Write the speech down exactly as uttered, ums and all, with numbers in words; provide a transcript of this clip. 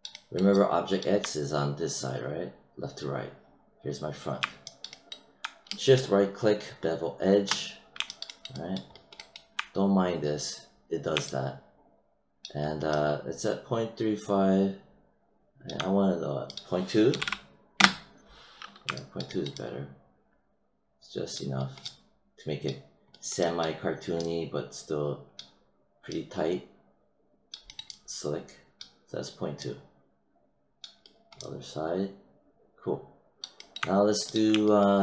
Remember, object X is on this side, right? Left to right. Here's my front. Shift right click, bevel edge, right? Don't mind this, it does that. And uh, it's at zero point three five, and I want it at zero point two. Yeah, zero point two is better. It's just enough to make it semi-cartoony, but still pretty tight, slick. So that's zero point two. Other side, cool. Now let's do uh,